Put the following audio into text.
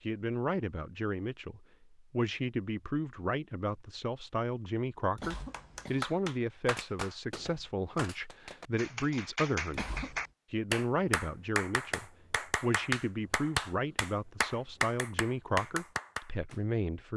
He had been right about Jerry Mitchell. Was she to be proved right about the self-styled Jimmy Crocker? It is one of the effects of a successful hunch that it breeds other hunches. He had been right about Jerry Mitchell. Was she to be proved right about the self-styled Jimmy Crocker? Pet remained for